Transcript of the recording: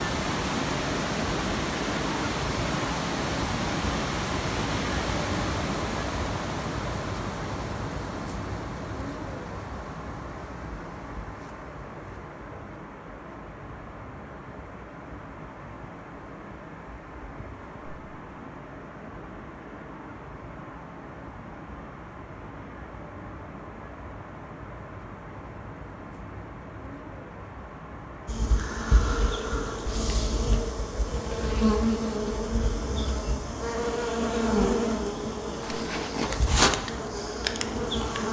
(no speech)